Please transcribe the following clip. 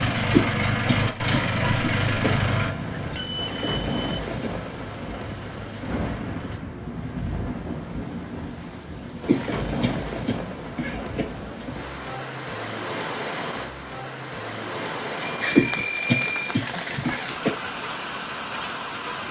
(no speech)